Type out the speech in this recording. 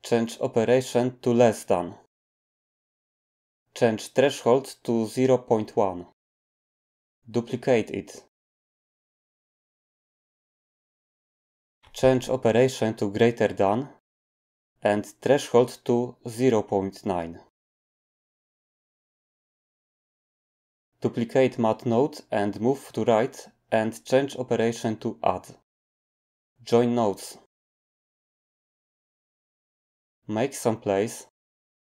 Change operation to less than. Change threshold to 0.1. Duplicate it. Change operation to greater than and threshold to 0.9. Duplicate math node and move to right and change operation to add. Join nodes. Make some place